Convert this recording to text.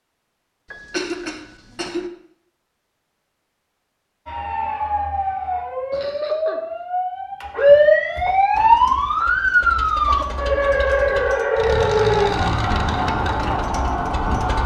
(no speech)